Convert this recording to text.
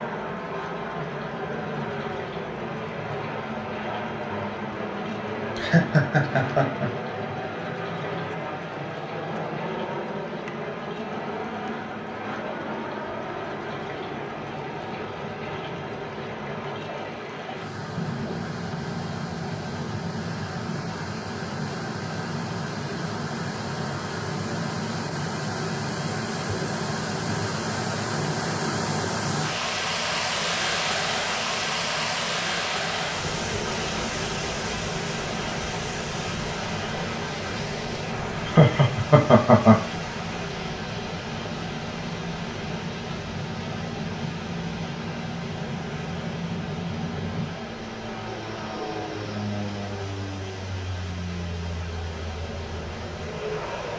(no speech)